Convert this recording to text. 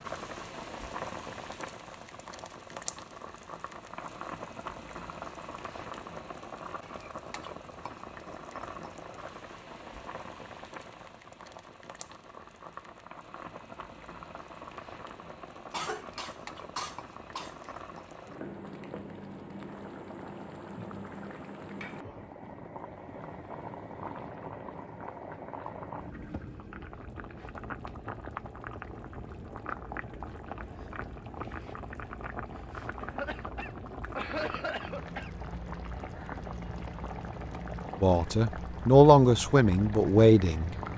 Water, no longer swimming but wading.